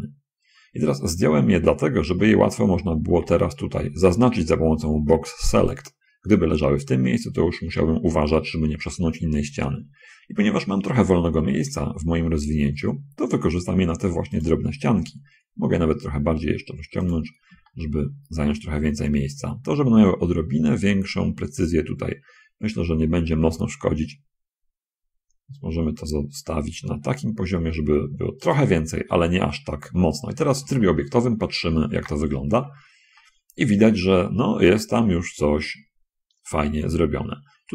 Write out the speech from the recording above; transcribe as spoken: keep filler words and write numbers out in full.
I teraz zdjąłem je dlatego, żeby je łatwo można było teraz tutaj zaznaczyć za pomocą Box Select. Gdyby leżały w tym miejscu, to już musiałbym uważać, żeby nie przesunąć innej ściany. I ponieważ mam trochę wolnego miejsca w moim rozwinięciu, to wykorzystam je na te właśnie drobne ścianki. Mogę nawet trochę bardziej jeszcze rozciągnąć, żeby zająć trochę więcej miejsca. To, żeby miały odrobinę większą precyzję tutaj. Myślę, że nie będzie mocno szkodzić. Więc możemy to zostawić na takim poziomie, żeby było trochę więcej, ale nie aż tak mocno. I teraz w trybie obiektowym patrzymy, jak to wygląda. I widać, że no, jest tam już coś fajnie zrobione.